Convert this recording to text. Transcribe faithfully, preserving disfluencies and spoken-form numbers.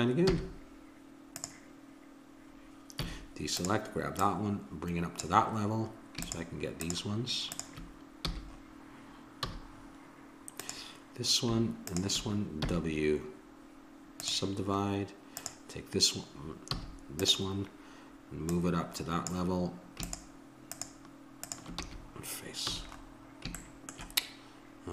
again. Deselect, grab that one, bring it up to that level so I can get these ones. This one and this one, W, subdivide, take this one, this one, and move it up to that level, and face.